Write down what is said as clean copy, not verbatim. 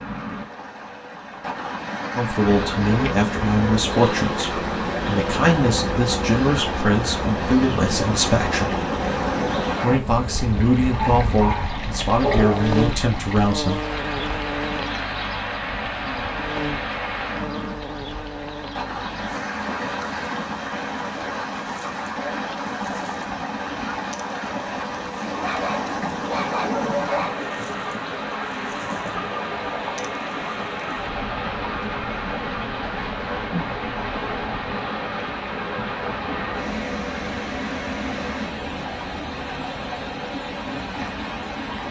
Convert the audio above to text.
comfortable to me after my misfortunes, and the kindness of this generous prince completed my satisfaction." Gray Fox seemed moody and thoughtful, and Spotted Deer made no attempt to rouse him.